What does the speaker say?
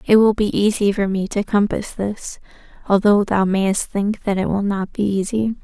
It will be easy for me to compass this, although thou mayest think that it will not be easy.